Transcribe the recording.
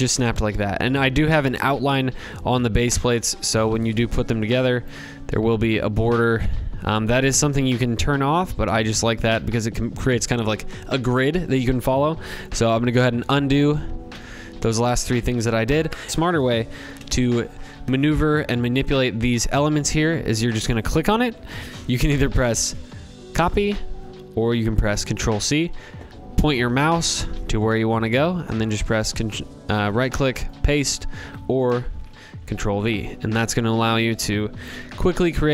just snapped like that. And I do have an outline on the base plates, so when you do put them together, there will be a border. That is something you can turn off, but I just like that because it creates kind of like a grid that you can follow. So I'm gonna go ahead and undo those last 3 things that I did. Smarter way to maneuver and manipulate these elements here is you're just gonna click on it. You can either press copy or you can press Control-C, point your mouse to where you want to go, and then just press right click, paste, or Control-V, and that's going to allow you to quickly create